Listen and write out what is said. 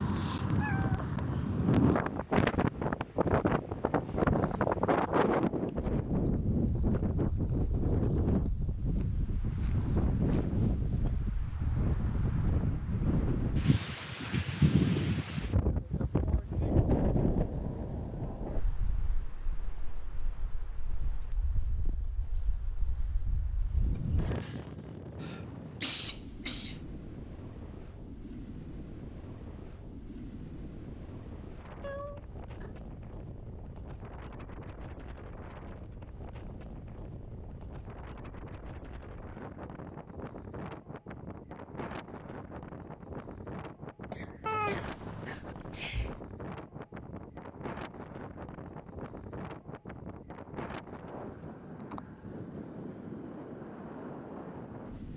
(no speech)